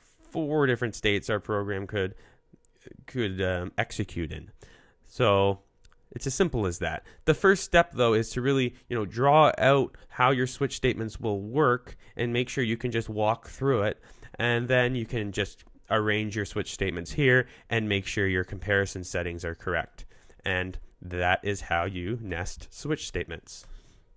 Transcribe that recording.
4 different states our program could execute in. So it's as simple as that. The first step, though, is to really, draw out how your switch statements will work and make sure you can just walk through it. And then you can just arrange your switch statements here and make sure your comparison settings are correct. And that is how you nest switch statements.